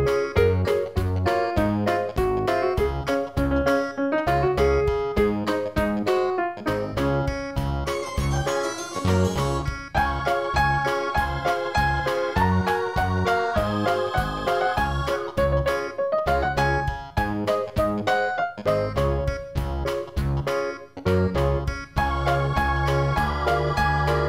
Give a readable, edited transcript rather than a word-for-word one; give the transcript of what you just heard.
(no speech)